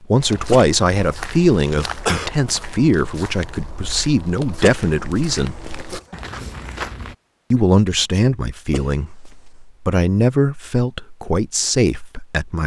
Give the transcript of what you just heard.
Once or twice I had a feeling of intense fear for which I could perceive no definite reason. You will understand my feeling, but I never felt quite safe at my